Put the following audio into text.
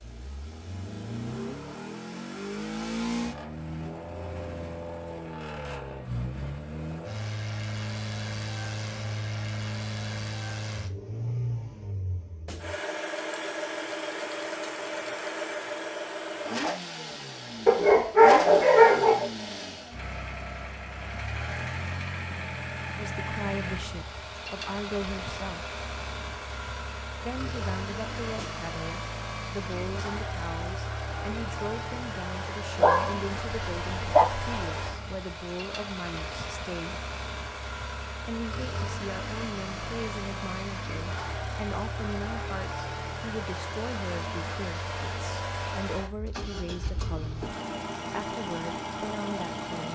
Was the cry of the ship, of Argo herself. Then he rounded up the red cattle, the bulls and the cows, and he drove them down to the shore and into the golden cup of Helios, where the bull of Minos stayed. And we hate to see our own men praise and admire her, and often in our hearts we would destroy her if we could. And over it he raised a column. Afterward, around that column